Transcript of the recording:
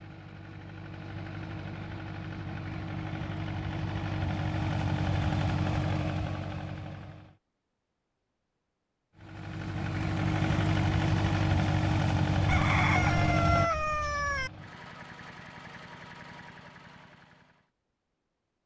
(no speech)